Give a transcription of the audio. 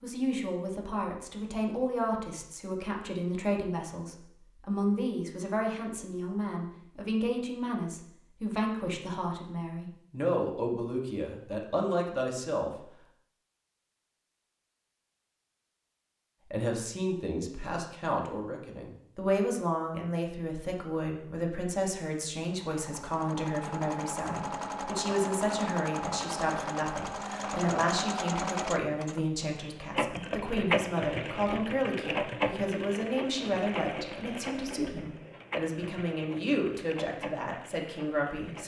was usual with the pirates to retain all the artists who were captured in the trading vessels. Among these was a very handsome young man of engaging manners, who vanquished the heart of Mary. Know, O Bulukiya, that unlike thyself, and have seen things past count or reckoning. The way was long and lay through a thick wood, where the princess heard strange voices calling to her from every side. But she was in such a hurry that she stopped for nothing, and at last she came to the courtyard of the enchanter's castle. The queen, his mother, called him Curlicue, because it was a name she rather liked, and it seemed to suit him. "It is becoming in you to object to that," said King Grumpy,